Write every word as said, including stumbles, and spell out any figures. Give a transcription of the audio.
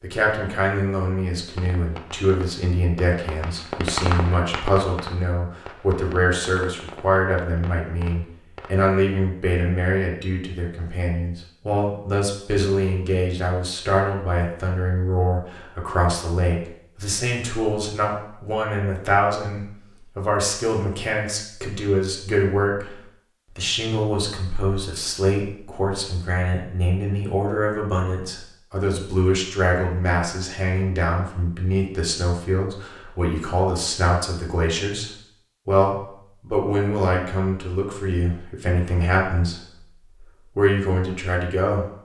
The captain kindly loaned me his canoe and two of his Indian deckhands, who seemed much puzzled to know what the rare service required of them might mean, and on leaving bade a merry adieu to their companions. While thus busily engaged, I was startled by a thundering roar across the lake. With the same tools, not one in a thousand of our skilled mechanics could do as good work. The shingle was composed of slate, quartz, and granite, named in the order of abundance. Are those bluish, draggled masses hanging down from beneath the snowfields what you call the snouts of the glaciers? Well, but when will I come to look for you, if anything happens? Where are you going to try to go?